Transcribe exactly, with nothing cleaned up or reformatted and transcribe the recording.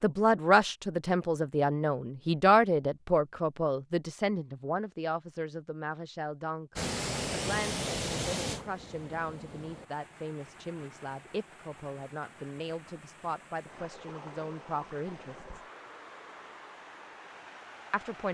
The blood rushed to the temples of the unknown. He darted at poor Cropole, the descendant of one of the officers of the Maréchal d'Ancre. A glance at him would have crushed him down to beneath that famous chimney slab if Cropole had not been nailed to the spot by the question of his own proper interests. After pointing